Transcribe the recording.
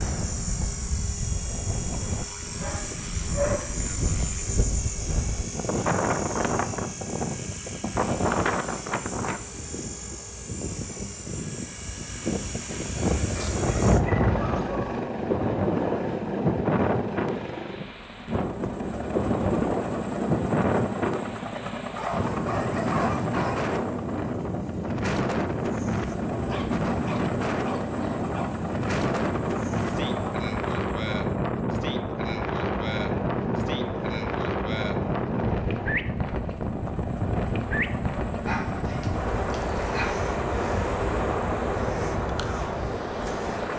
(no speech)